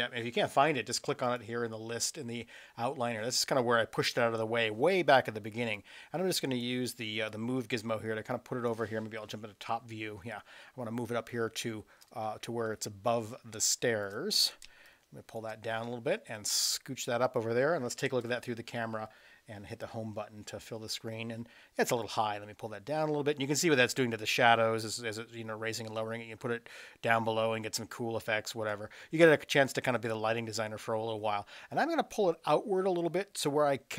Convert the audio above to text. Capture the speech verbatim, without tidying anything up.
If you can't find it, just click on it here in the list in the outliner. This is kind of where I pushed it out of the way, way back at the beginning. And I'm just going to use the uh, the move gizmo here to kind of put it over here. Maybe I'll jump into top view. Yeah, I want to move it up here to uh, to where it's above the stairs. Let me pull that down a little bit and scooch that up over there. And let's take a look at that through the camera and hit the home button to fill the screen. And it's a little high. Let me pull that down a little bit. And you can see what that's doing to the shadows as, as it, you know, raising and lowering it. You can put it down below and get some cool effects, whatever. You get a chance to kind of be the lighting designer for a little while. And I'm going to pull it outward a little bit so where I